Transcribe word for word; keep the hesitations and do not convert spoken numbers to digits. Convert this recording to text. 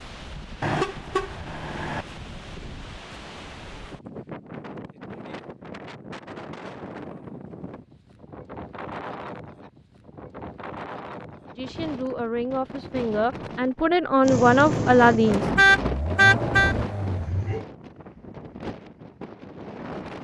The magician drew a ring of his finger and put it on one of Aladdin's.